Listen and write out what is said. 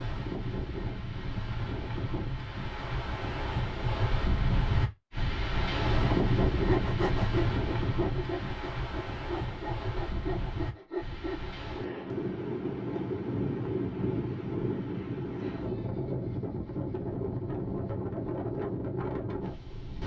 (no speech)